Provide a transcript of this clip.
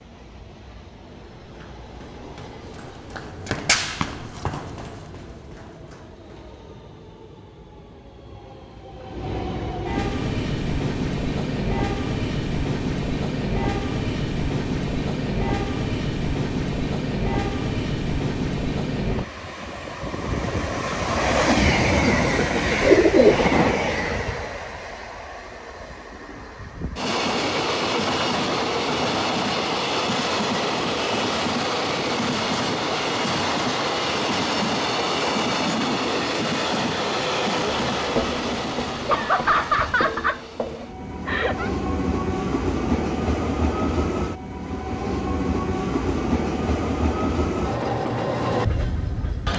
(no speech)